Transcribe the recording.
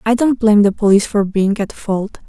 I don't blame the police for being at fault.